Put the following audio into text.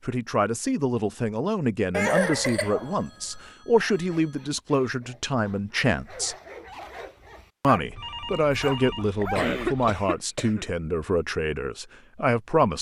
Should he try to see the little thing alone again and undeceive her at once, or should he leave the disclosure to time and chance? Money, but I shall get little by it, for my heart's too tender for a trader's. I have promised